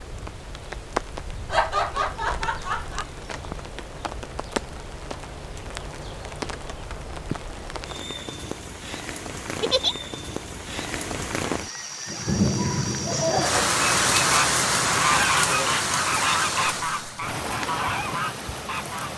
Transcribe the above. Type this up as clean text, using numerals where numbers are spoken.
(no speech)